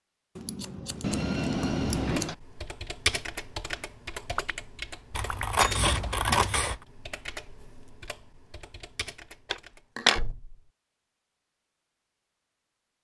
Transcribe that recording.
(no speech)